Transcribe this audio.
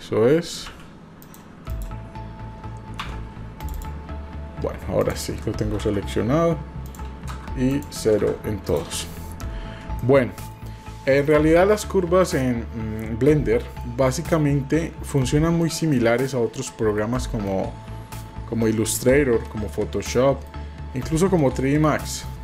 Eso es. Bueno, ahora sí, lo tengo seleccionado. Y 0 en todos. Bueno, en realidad las curvas en Blender básicamente funcionan muy similares a otros programas como Illustrator, como Photoshop, incluso como 3D Max.